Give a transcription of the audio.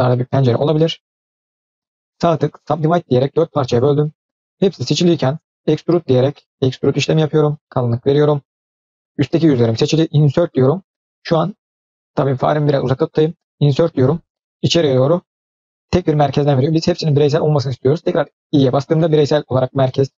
bir pencere olabilir. Sağ tık Subdivide diyerek 4 parçaya böldüm. Hepsi seçiliyken Extrude diyerek Extrude işlemi yapıyorum. Kalınlık veriyorum. Üstteki yüzlerim seçili. Insert diyorum. Şu an tabii faremi biraz uzakta tutayım. Insert diyorum. İçeriye doğru tek bir merkezden veriyor. Biz hepsinin bireysel olmasını istiyoruz. Tekrar i'ye bastığımda bireysel olarak merkez